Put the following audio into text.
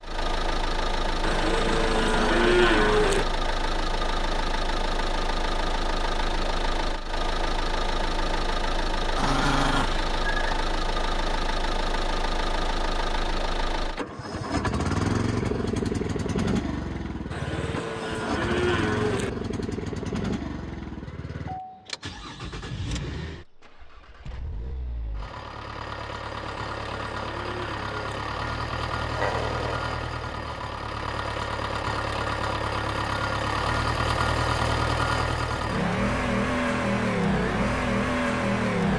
(no speech)